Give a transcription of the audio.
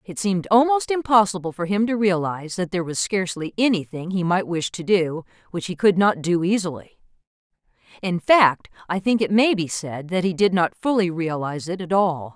It seemed almost impossible for him to realize that there was scarcely anything he might wish to do which he could not do easily. In fact, I think it may be said that he did not fully realize it at all.